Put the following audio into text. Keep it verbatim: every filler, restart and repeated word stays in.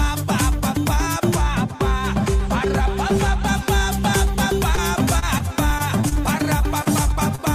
(no speech)